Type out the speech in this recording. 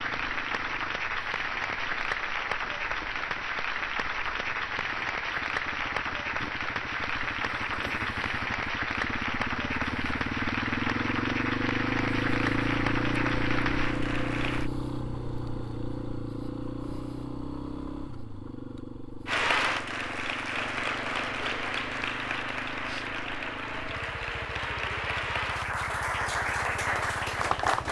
(no speech)